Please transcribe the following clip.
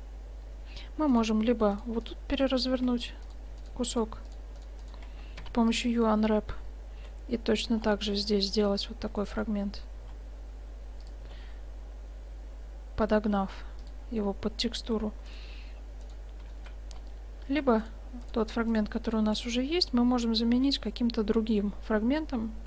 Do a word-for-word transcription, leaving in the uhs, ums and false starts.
Мы можем либо вот тут переразвернуть кусок с помощью U-Unwrap и точно так же здесь сделать вот такой фрагмент, подогнав его под текстуру. Либо тот фрагмент, который у нас уже есть, мы можем заменить каким-то другим фрагментом,